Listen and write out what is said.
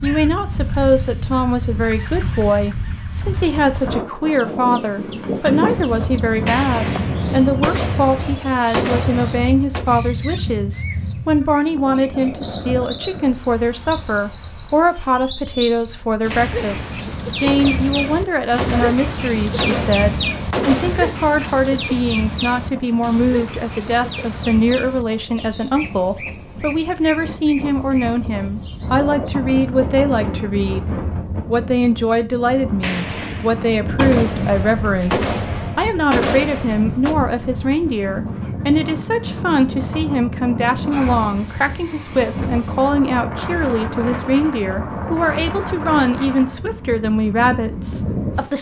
You may not suppose that Tom was a very good boy, since he had such a queer father, but neither was he very bad, and the worst fault he had was in obeying his father's wishes, when Barney wanted him to steal a chicken for their supper, or a pot of potatoes for their breakfast. "Jane, you will wonder at us and our mysteries," she said, "and think us hard-hearted beings not to be more moved at the death of so near a relation as an uncle, but we have never seen him or known him. I like to read what they like to read. What they enjoyed delighted me. What they approved I reverenced. I am not afraid of him, nor of his reindeer, and it is such fun to see him come dashing along, cracking his whip and calling out cheerily to his reindeer, who are able to run even swifter than we rabbits. Of the